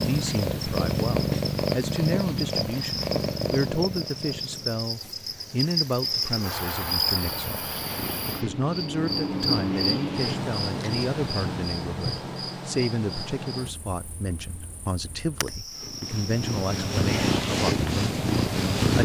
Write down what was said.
These seem to thrive well. As to narrow distribution, we are told that the fishes fell in and about the premises of Mr. Nixon. It was not observed at the time that any fish fell in any other part of the neighborhood, save in the particular spot mentioned. Positively, the conventional explanation of